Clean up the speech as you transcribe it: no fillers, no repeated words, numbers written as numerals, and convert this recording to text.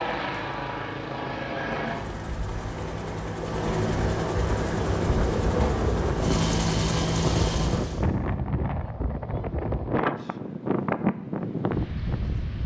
(no speech)